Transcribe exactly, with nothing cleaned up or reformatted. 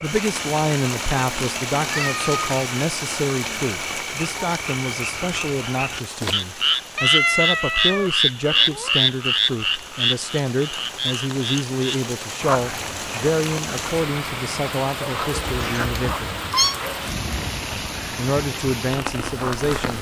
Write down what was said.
The biggest lion in the path was the doctrine of so-called necessary truth. This doctrine was especially obnoxious to him, as it set up a purely subjective standard of truth, and a standard, as he was easily able to show, varying according to the psychological history of the individual. In order to advance in civilization,